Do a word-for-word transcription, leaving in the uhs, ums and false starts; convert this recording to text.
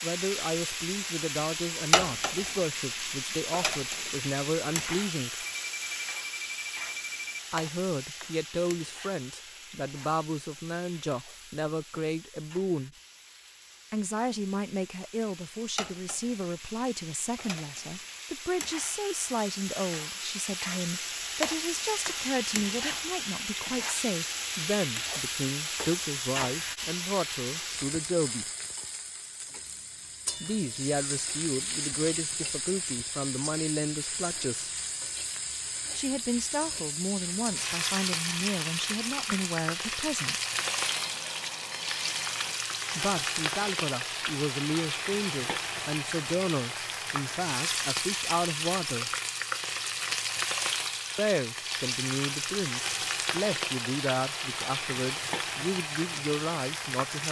whether I was pleased with the daughters or not, this worship which they offered was never unpleasing. I heard he had told his friends that the Babus of Nayanjore never craved a boon. Anxiety might make her ill before she could receive a reply to a second letter. The bridge is so slight and old, she said to him, that it has just occurred to me that it might not be quite safe. Then the king took his wife and brought her to the Jogi. These he had rescued with the greatest difficulty from the money-lender's clutches. She had been startled more than once by finding him near when she had not been aware of her presence. But in Calcutta he was a mere stranger and sojourner, in fact a fish out of water. There, continued the prince, lest you do that which afterwards you would give your life not to have